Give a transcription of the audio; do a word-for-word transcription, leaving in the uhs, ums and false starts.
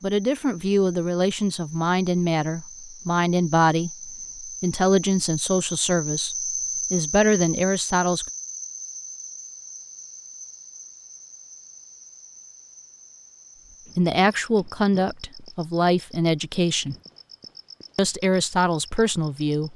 but a different view of the relations of mind and matter, mind and body, intelligence and social service, is better than Aristotle's in the actual conduct of life and education. Just Aristotle's personal view